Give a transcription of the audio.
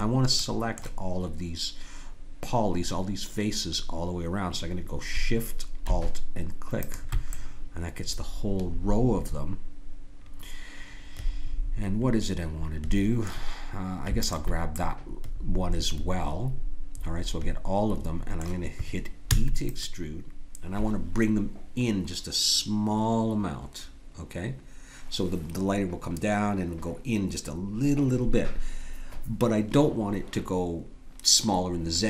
I want to select all of these polys, all these faces all the way around. So I'm going to go Shift, Alt, and click, and that gets the whole row of them. And what is it I want to do? I guess I'll grab that one as well. All right, so I'll get all of them, and I'm going to hit E to extrude, and I want to bring them in just a small amount. Okay, so the lighting will come down and go in just a little bit, but I don't want it to go smaller in the Z